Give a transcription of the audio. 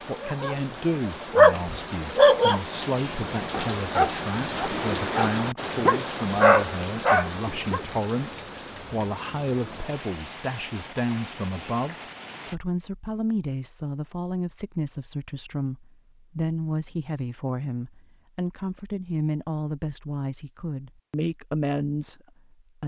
What can the ant do, I ask you, on the slope of that terrible track, where the ground falls from under her in a rushing torrent, while a hail of pebbles dashes down from above? But when Sir Palomides saw the falling of sickness of Sir Tristram, then was he heavy for him, and comforted him in all the best wise he could. Make amends,